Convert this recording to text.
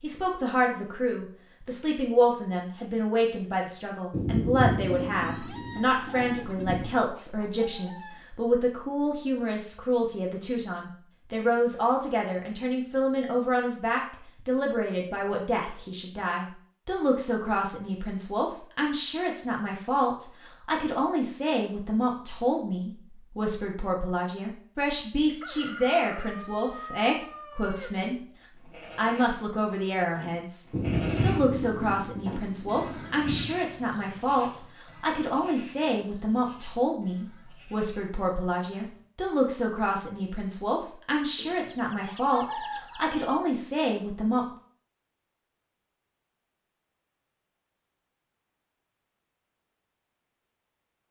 He spoke the heart of the crew. The sleeping wolf in them had been awakened by the struggle, and blood they would have, and not frantically like Celts or Egyptians, but with the cool, humorous cruelty of the Teuton. They rose all together, and turning Philemon over on his back, deliberated by what death he should die. "Don't look so cross at me, Prince Wolf. I'm sure it's not my fault. I could only say what the monk told me," whispered poor Pelagia. "Fresh beef cheap there, Prince Wolf, eh?" quoth Smid. "I must look over the arrowheads." "Don't look so cross at me, Prince Wolf. I'm sure it's not my fault. I could only say what the monk told me," whispered poor Pelagia. "Don't look so cross at me, Prince Wolf. I'm sure it's not my fault. I could only say what the monk..."